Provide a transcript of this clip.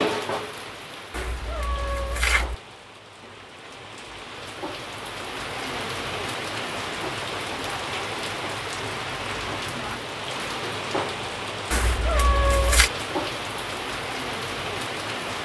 (no speech)